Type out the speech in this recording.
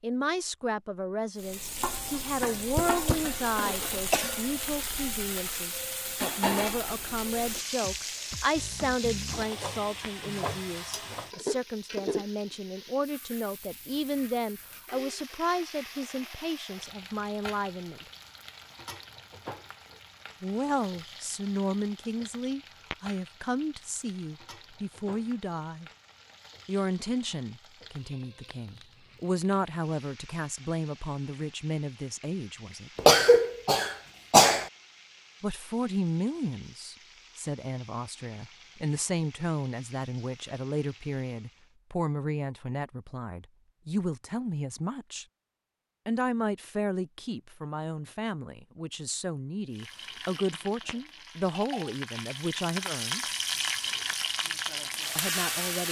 In my scrap of a residence, he had a worldling's eye for futile conveniences, but never a comrade's joke. I sounded Frank Salton in his ears, a circumstance I mentioned in order to note that even then I was surprised at his impatience of my enlivenment. "Well, Sir Norman Kingsley, I have come to see you before you die." "Your intention," continued the king, "was not, however, to cast blame upon the rich men of this age, was it?" "But 40 millions," said Anne of Austria, in the same tone as that in which, at a later period, poor Marie Antoinette replied, "You will tell me as much." "And I might fairly keep for my own family, which is so needy, a good fortune, the whole even of which I have earned." I had not already